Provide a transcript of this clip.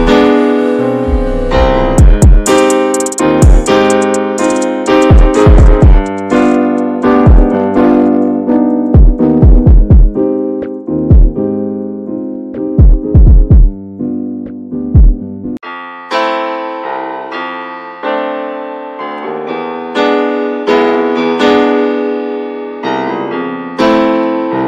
(no speech)